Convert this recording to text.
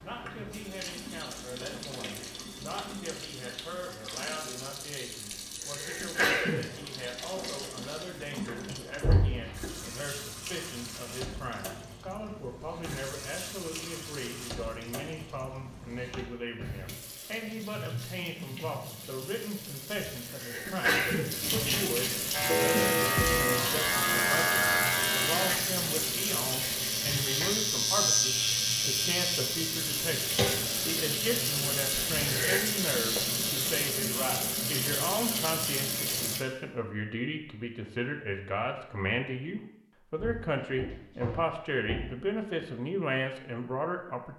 Not until he had encountered her that morning, not until he had heard her loud denunciation, was it aware that he had also another danger to apprehend in her suspicions of his crime. Scholars were probably never absolutely agreed regarding many problems connected with Abraham. Had he but obtained from Glaucus the written confession of his crime, which would, involve him with Eon and remove from Arbaces the chance of future detection, the Egyptian would have strained every nerve to save his rival. Is your own conscientious conception of your duty to be considered as God's command to you? For their country and posterity, the benefits of new lands and broader opportunities